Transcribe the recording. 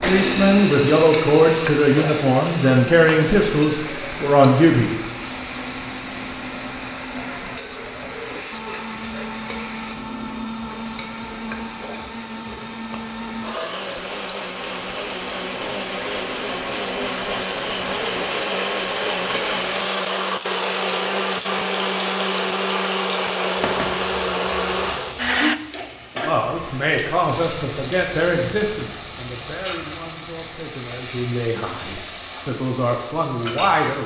Policemen with yellow cords to their uniforms and carrying pistols were on duty. May cause us to forget their existence, and the buried ones or prisoners whom they hide. Pistols are flung wide open.